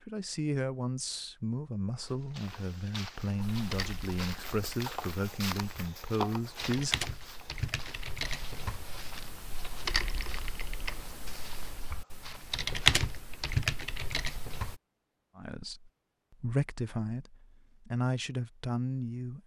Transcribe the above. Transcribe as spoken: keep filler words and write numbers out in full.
Should I see her once move a muscle of her very plain, doggedly inexpressive, provokingly composed, please? I was rectified, and I should have done you